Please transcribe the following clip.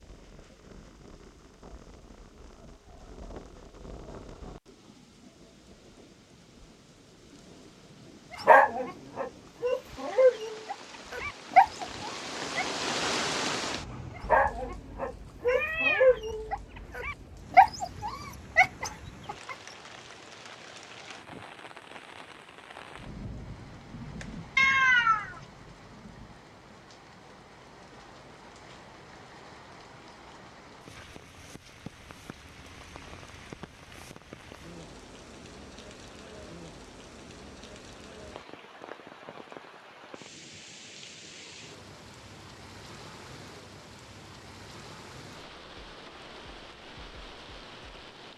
(no speech)